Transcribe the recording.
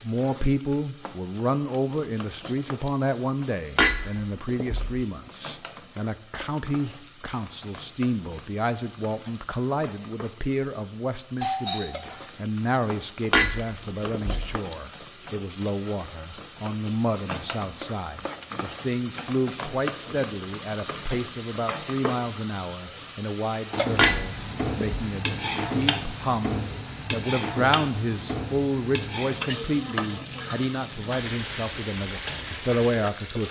more people were run over in the streets upon that one day than in the previous 3 months. And a county council steamboat, the Isaac Walton, collided with the pier of Westminster Bridge and narrowly escaped disaster by running ashore. It was low water on the mud on the south side. The thing flew quite steadily at a pace of about 3 miles an hour in a wide circle, making a deep hum that would have drowned his full, rich voice completely had he not provided himself with a megaphone. He fell away after 2 or